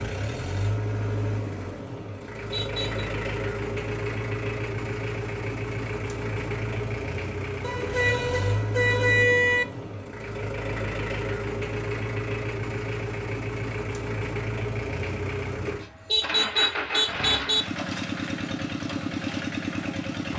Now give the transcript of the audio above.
(no speech)